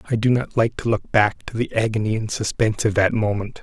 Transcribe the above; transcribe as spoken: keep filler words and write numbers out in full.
I do not like to look back to the agony and suspense of that moment.